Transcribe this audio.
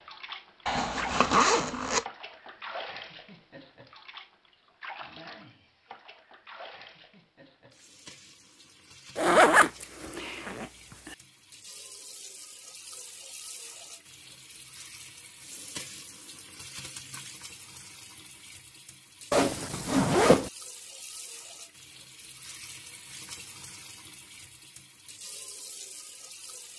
(no speech)